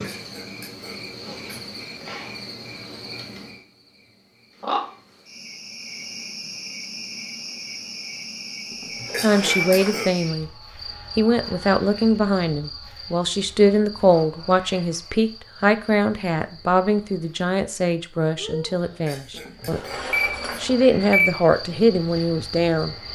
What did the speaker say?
Time she waited vainly. He went without looking behind him, while she stood in the cold, watching his peaked, high-crowned hat bobbing through the giant sagebrush until it vanished. She didn't have the heart to hit him when he was down.